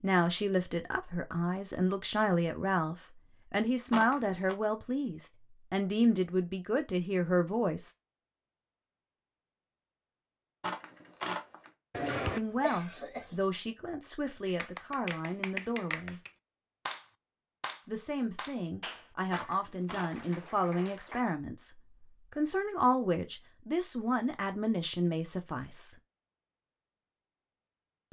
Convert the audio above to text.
Now she lifted up her eyes and looked shyly at Ralph, and he smiled at her well pleased, and deemed it would be good to hear her voice well, though she glanced swiftly at the carline in the doorway. The same thing I have often done in the following experiments, concerning all which this one admonition may suffice.